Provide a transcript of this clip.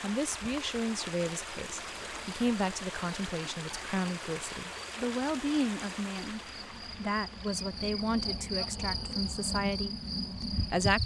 On this reassuring survey of his case, he came back to the contemplation of its crowning felicity. The well-being of man. That was what they wanted to extract from society. As